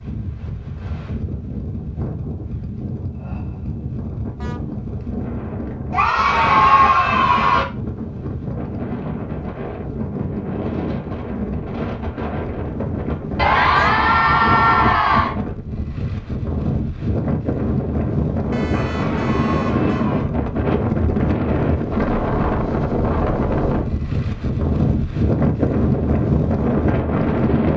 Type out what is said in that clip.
(no speech)